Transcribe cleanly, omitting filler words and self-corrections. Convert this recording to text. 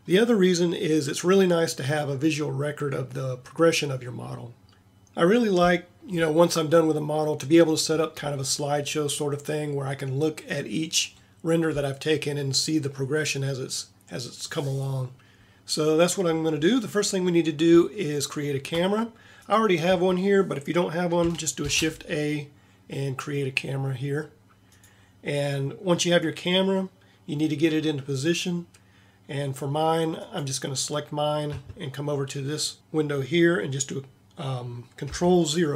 The other reason is it's really nice to have a visual record of the progression of your model. I really like, once I'm done with a model, to be able to set up kind of a slideshow sort of thing where I can look at each render that I've taken and see the progression as it's come along. So that's what I'm going to do. The first thing we need to do is create a camera. I already have one here, but if you don't have one, just do a Shift-A and create a camera here. And once you have your camera, you need to get it into position. And for mine, I'm just going to select mine and come over to this window here and just do Control-0.